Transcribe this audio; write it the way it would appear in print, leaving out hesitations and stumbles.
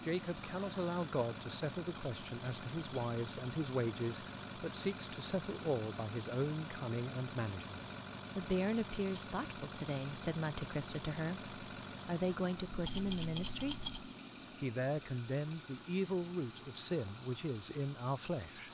Jacob cannot allow God to settle the question as to his wives and his wages, but seeks to settle all by his own cunning and management. "The baron appears thoughtful today," said Monte Cristo to her. "Are they going to put him in the ministry?" He there condemned the evil root of sin which is in our flesh.